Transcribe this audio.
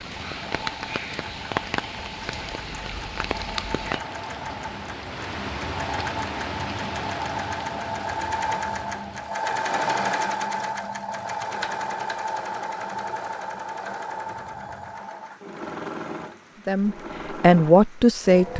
them and what to say to